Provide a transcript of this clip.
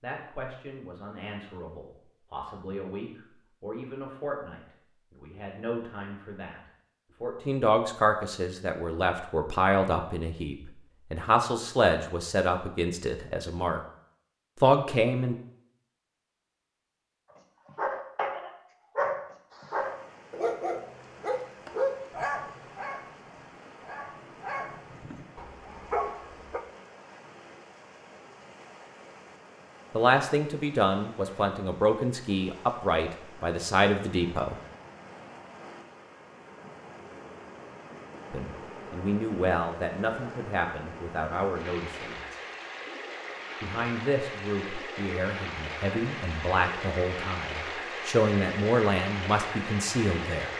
That question was unanswerable, possibly a week or even a fortnight. We had no time for that. 14 dogs' carcasses that were left were piled up in a heap, and Hassel's sledge was set up against it as a mark. Fog came and the last thing to be done was planting a broken ski upright by the side of the depot. And we knew well that nothing could happen without our noticing. Behind this group, the air had been heavy and black the whole time, showing that more land must be concealed there.